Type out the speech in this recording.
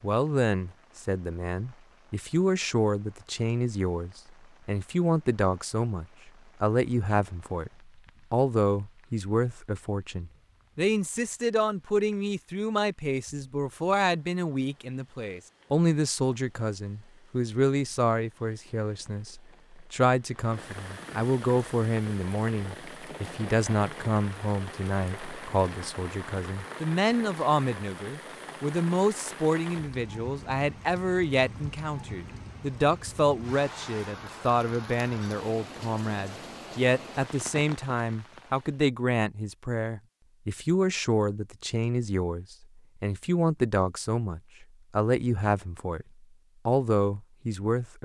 "Well then," said the man, "if you are sure that the chain is yours, and if you want the dog so much, I'll let you have him for it, although he's worth a fortune." They insisted on putting me through my paces before I had been a week in the place. Only the soldier cousin, who is really sorry for his carelessness, tried to comfort him. "I will go for him in the morning, if he does not come home tonight," called the soldier cousin. The men of Ahmednagar were the most sporting individuals I had ever yet encountered. The ducks felt wretched at the thought of abandoning their old comrade. Yet, at the same time, how could they grant his prayer? "If you are sure that the chain is yours, and if you want the dog so much, I'll let you have him for it, although he's worth